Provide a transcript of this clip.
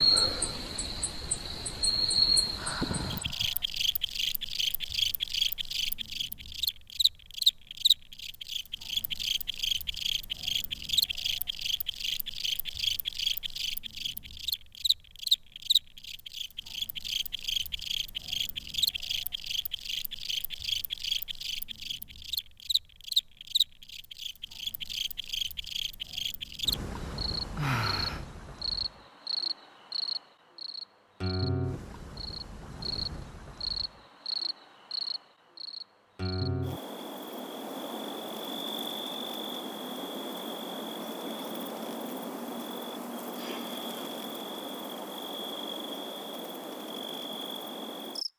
(no speech)